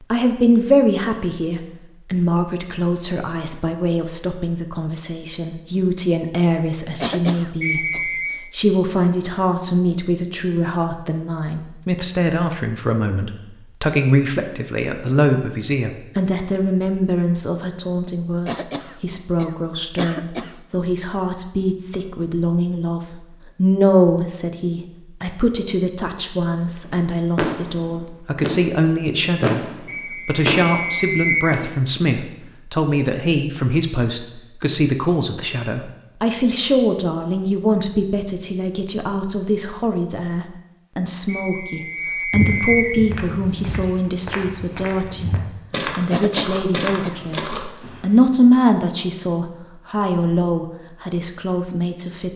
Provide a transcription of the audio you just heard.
I have been very happy here, and Margaret closed her eyes by way of stopping the conversation. Beauty and heiress as she may be, she will find it hard to meet with a truer heart than mine. Myth stared after him for a moment, tugging reflectively at the lobe of his ear. And at the remembrance of her taunting words, his brow grew stern, though his heart beat thick with longing love. No, said he, I put it to the touch once, and I lost it all. I could see only its shadow, but a sharp, sibilant breath from Smith told me that he, from his post, could see the cause of the shadow. I feel sure, darling, you won't be better till I get you out of this horrid air, and smoky, and the poor people whom he saw in the streets were dirty, and the rich ladies overdressed, and not a man that she saw, high or low, had his clothes made to fit